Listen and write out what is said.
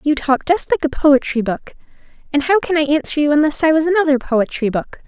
You talk just like a poetry book. And how can I answer you unless I was another poetry book?